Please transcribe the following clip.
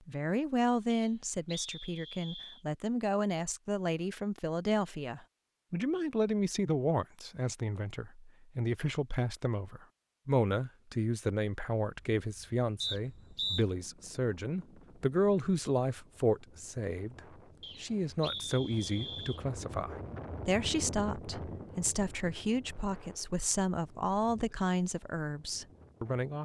"Very well, then," said Mr. Peterkin. "Let them go and ask the lady from Philadelphia." "Would you mind letting me see the warrants?" asked the inventor, and the official passed them over. Mona, to use the name Powart gave his fiancé, Billy's surgeon, the girl whose life Fort saved, she is not so easy to classify. There she stopped and stuffed her huge pockets with some of all the kinds of herbs. Running off